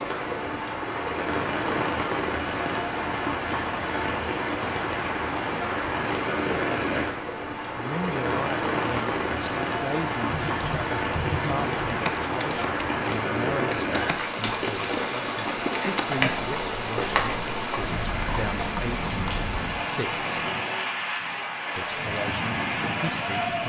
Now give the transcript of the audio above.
Exploration and history